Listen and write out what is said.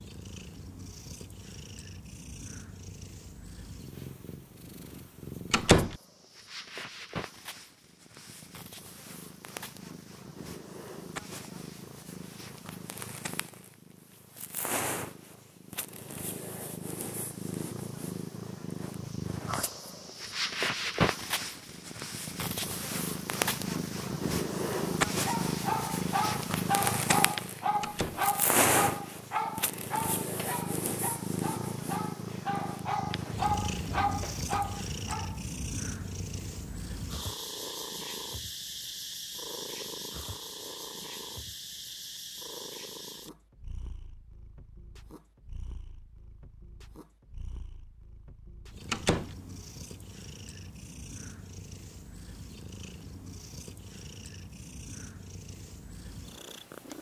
(no speech)